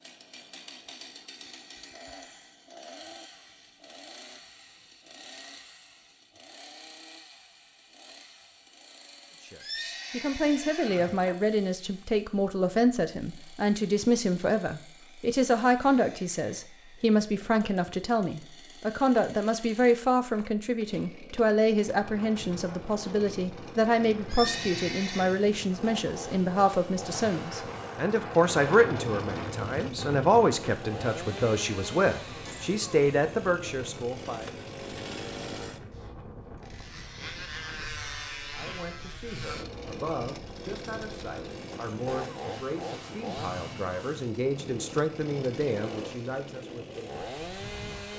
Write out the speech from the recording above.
He complains heavily of my readiness to take mortal offence at him, and to dismiss him for ever. It is a high conduct, he says, he must be frank enough to tell me; a conduct that must be very far from contributing to allay his apprehensions of the possibility that I may be prosecuted into my relations' measures in behalf of Mr. Solmes. And of course I've written to her many times, and have always kept in touch with those she was with. She stayed at the Berkshire School 5. I went to see her. Above, just out of sight, are moored a brace of steam pile drivers engaged in strengthening the dam which unites us with Baker.